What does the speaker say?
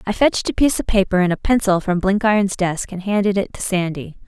I fetched a piece of paper and a pencil from Blinkiron's desk and handed it to Sandy.